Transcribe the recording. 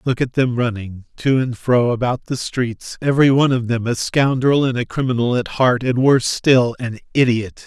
Look at them running to and fro about the streets, every one of them a scoundrel and a criminal at heart, and worse still, an idiot.